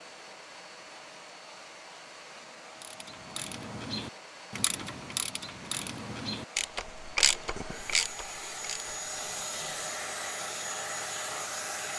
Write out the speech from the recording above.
(no speech)